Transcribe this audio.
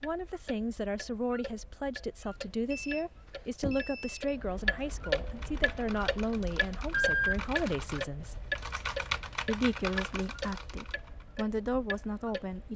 One of the things that our sorority has pledged itself to do this year is to look up the stray girls in high school and see that they're not lonely and homesick during holiday seasons. Ridiculously active. When the door was not open,